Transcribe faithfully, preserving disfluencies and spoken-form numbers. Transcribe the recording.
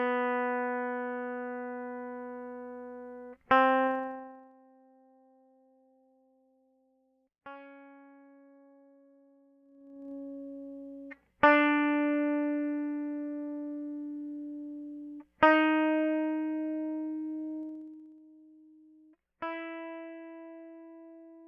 (no speech)